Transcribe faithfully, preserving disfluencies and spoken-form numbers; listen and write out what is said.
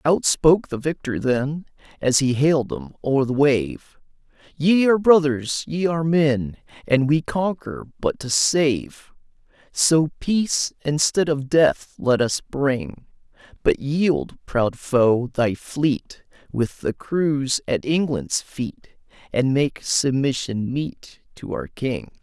Out spoke the victor then, as he hailed them o'er the wave, "Ye are brothers, ye are men, and we conquer but to save. So peace instead of death let us bring, but yield, proud foe, thy fleet with the crews at England's feet, and make submission meet to our king."